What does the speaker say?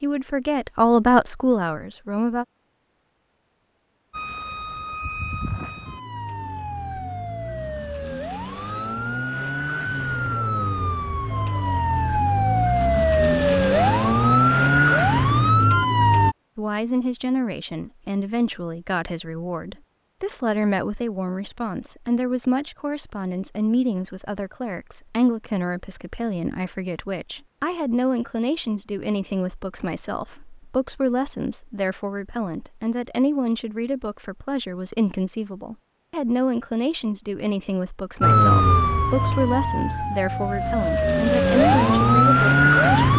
He would forget all about school hours, roam about. Wise in his generation, and eventually got his reward. This letter met with a warm response, and there was much correspondence and meetings with other clerics, Anglican or Episcopalian, I forget which. I had no inclination to do anything with books myself. Books were lessons, therefore repellent, and that anyone should read a book for pleasure was inconceivable. I had no inclination to do anything with books myself. Books were lessons, therefore repellent, and that anyone should read a book for pleasure.